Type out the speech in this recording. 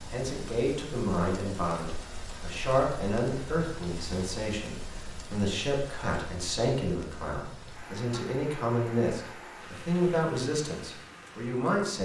Hence it gave to the mind and body a sharp and unearthly sensation. When the ship cut and sank into the cloud, as into any common mist, a thing without resistance, where you might say